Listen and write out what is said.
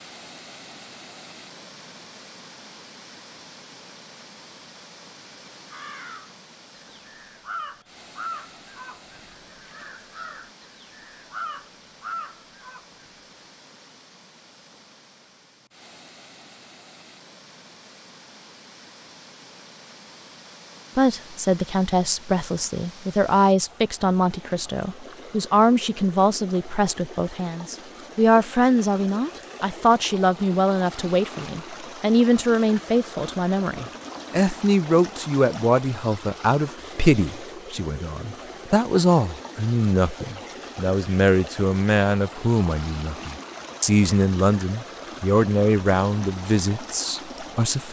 "But," said the countess breathlessly, with her eyes fixed on Monte Cristo, whose arm she convulsively pressed with both hands, "we are friends, are we not? I thought she loved me well enough to wait for me, and even to remain faithful to my memory." "Ethne wrote to you at Wadi Halfa out of pity," she went on. "That was all. I knew nothing, and I was married to a man of whom I knew nothing. Season in London, the ordinary round of visits are sufficient.